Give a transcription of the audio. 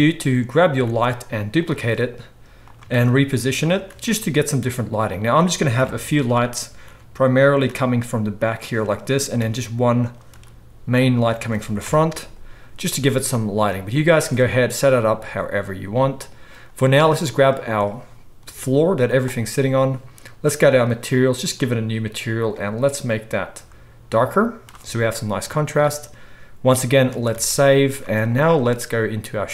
to grab your light and duplicate it and reposition it just to get some different lighting. Now I'm just going to have a few lights primarily coming from the back here like this, and then just one main light coming from the front just to give it some lighting. But you guys can go ahead, set it up however you want. For now, let's just grab our floor that everything's sitting on. Let's get our materials, just give it a new material, and let's make that darker so we have some nice contrast. Once again, let's save, and now let's go into our